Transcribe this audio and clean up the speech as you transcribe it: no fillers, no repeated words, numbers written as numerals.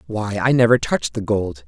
Why, I never touched the gold.